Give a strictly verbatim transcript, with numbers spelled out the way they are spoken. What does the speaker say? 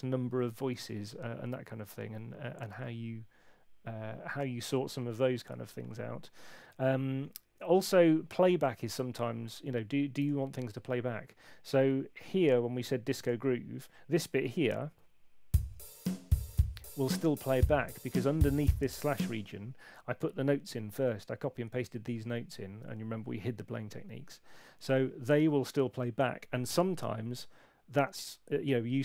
number of voices uh, and that kind of thing, and uh, and how you uh, how you sort some of those kind of things out. Um, also, playback is sometimes, you know, do do you want things to play back? So here, when we said disco groove, this bit here will still play back, because underneath this slash region I put the notes in first. I copy and pasted these notes in, and you remember we hid the playing techniques, so they will still play back. And sometimes that's uh, you know, you